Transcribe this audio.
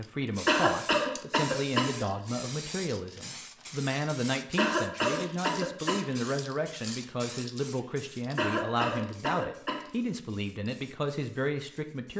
freedom of thought, but simply in the dogma of materialism. The man of the 19th century did not disbelieve in the resurrection because his liberal Christianity allowed him to doubt it. He disbelieved in it because his very strict materialism